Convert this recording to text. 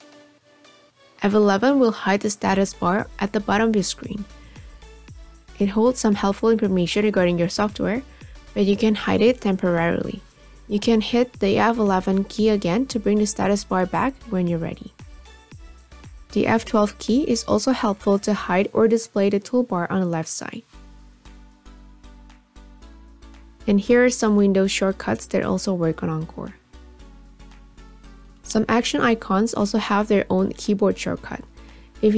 F11 will hide the status bar at the bottom of your screen. It holds some helpful information regarding your software, but you can hide it temporarily. You can hit the F11 key again to bring the status bar back when you're ready. The F12 key is also helpful to hide or display the toolbar on the left side. And here are some Windows shortcuts that also work on Encore. Some action icons also have their own keyboard shortcut. If